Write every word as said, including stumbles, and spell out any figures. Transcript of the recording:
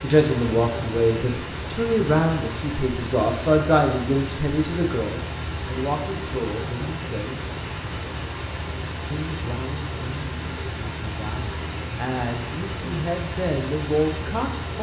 The gentleman walked away, then turning round a few paces off, saw Dinah give his penny to the girl, and walk with Stroll over and say, "Things round and round, as if he had been the gold cup."